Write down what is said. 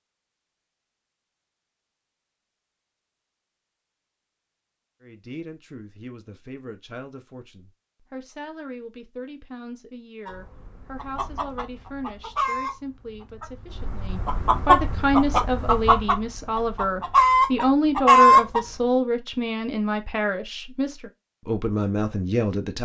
For deed and truth he was the favorite child of fortune. Her salary will be £30 a year. Her house is already furnished, very simply but sufficiently, by the kindness of a lady, Miss Oliver, the only daughter of the sole rich man in my parish, Mr. Opened my mouth and yelled at the